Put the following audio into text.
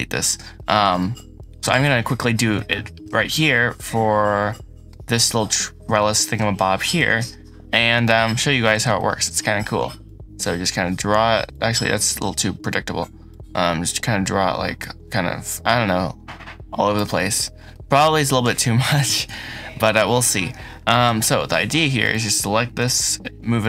this. So I'm gonna quickly do it right here for this little trellis thingamabob here, and show you guys how it works. It's kind of cool. So just kind of draw it. Actually, that's a little too predictable. Just kind of draw it like kind of, I don't know, all over the place. Probably it's a little bit too much, but we'll see. So the idea here is just select this, move it